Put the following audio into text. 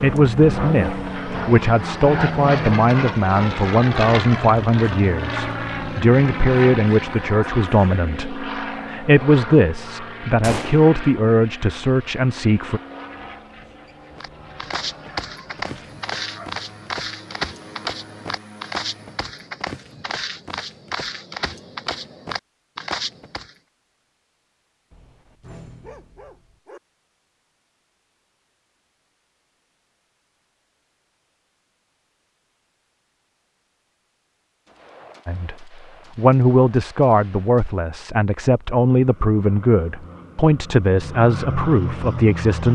It was this myth which had stultified the mind of man for 1,500 years, during the period in which the Church was dominant. It was this that had killed the urge to search and seek for one who will discard the worthless and accept only the proven good. Point to this as a proof of the existence